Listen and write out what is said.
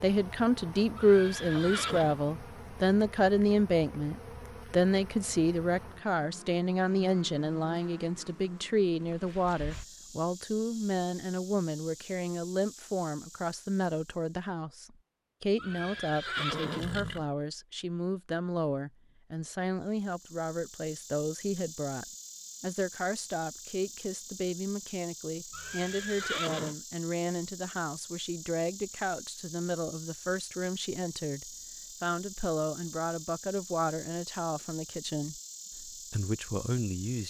They had come to deep grooves in loose gravel, then the cut in the embankment. Then they could see the wrecked car standing on the engine and lying against a big tree near the water, while 2 men and a woman were carrying a limp form across the meadow toward the house. Kate knelt up, and taking her flowers, she moved them lower, and silently helped Robert place those he had brought. As their car stopped, Kate kissed the baby mechanically, handed her to Adam, and ran into the house, where she dragged a couch to the middle of the first room she entered, found a pillow, and brought a bucket of water and a towel from the kitchen. "And which were only used